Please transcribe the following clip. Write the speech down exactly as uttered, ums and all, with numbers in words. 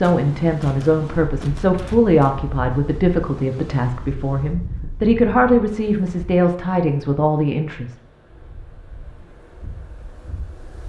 so intent on his own purpose and so fully occupied with the difficulty of the task before him that he could hardly receive Missus Dale's tidings with all the interest.